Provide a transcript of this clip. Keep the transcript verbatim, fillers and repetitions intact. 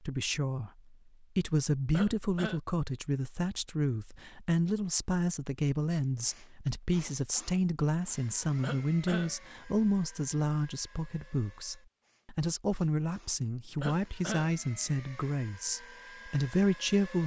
To be sure, it was a beautiful little cottage with a thatched roof, and little spires at the gable ends, and pieces of stained glass in some of the windows almost as large as pocket books; and as often relapsing, he wiped his eyes and said grace, and a very cheerful